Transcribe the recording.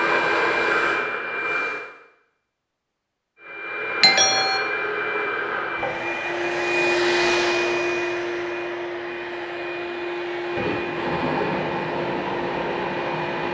(no speech)